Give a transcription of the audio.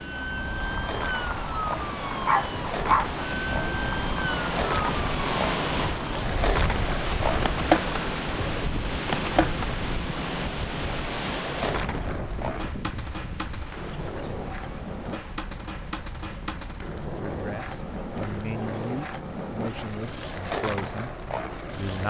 For rest, remaining mute, motionless, and frozen, do not